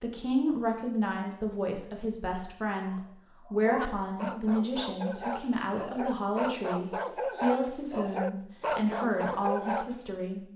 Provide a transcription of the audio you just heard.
The king recognized the voice of his best friend, whereupon the magician took him out of the hollow tree, healed his wounds, and heard all his history.